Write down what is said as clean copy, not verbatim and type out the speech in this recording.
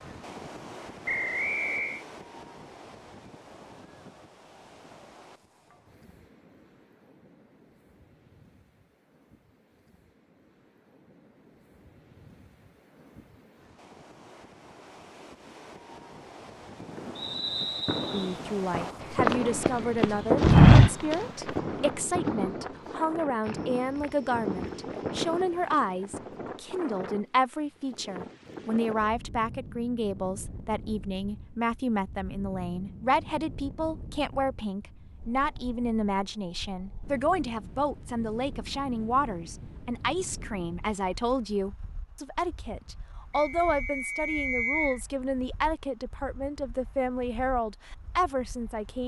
Have you discovered another kindred spirit? Excitement hung around Anne like a garment, shone in her eyes, kindled in every feature. When they arrived back at Green Gables that evening, Matthew met them in the lane. Red-headed people can't wear pink, not even in imagination. They're going to have boats on the Lake of Shining Waters, and ice cream, as I told you. Of etiquette. Although I've been studying the rules given in the etiquette department of the Family Herald ever since I came